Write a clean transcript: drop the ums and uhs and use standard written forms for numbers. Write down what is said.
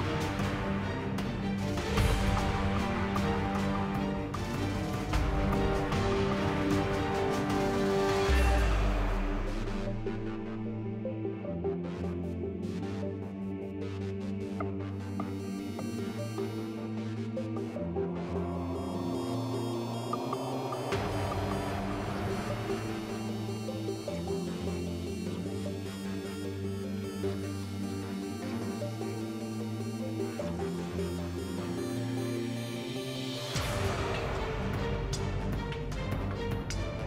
(no speech)